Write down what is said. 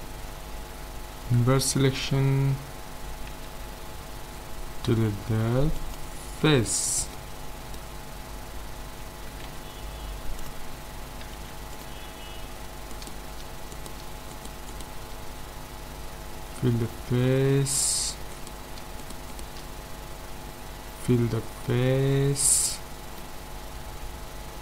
inverse selection, delete that, face, fill the face, fill the face,